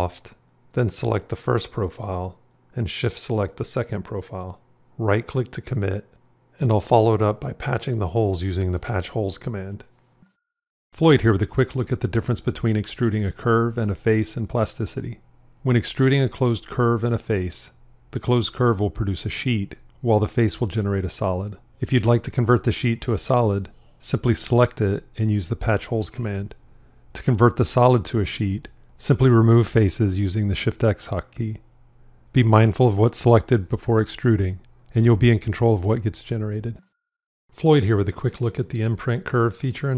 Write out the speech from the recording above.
then select the first profile and shift select the second profile. Right click to commit, and I'll follow it up by patching the holes using the patch holes command. Floyd here with a quick look at the difference between extruding a curve and a face and plasticity. When extruding a closed curve and a face, the closed curve will produce a sheet, while the face will generate a solid. If you'd like to convert the sheet to a solid, simply select it and use the patch holes command. To convert the solid to a sheet, simply remove faces using the Shift-X hotkey. Be mindful of what's selected before extruding, and you'll be in control of what gets generated. Floyd here with a quick look at the imprint curve feature